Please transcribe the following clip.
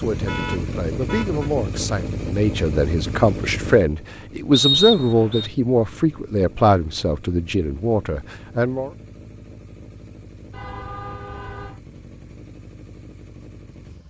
attended to the play, but being of a more exciting nature than his accomplished friend, it was observable that he more frequently applied himself to the gin and water, and more...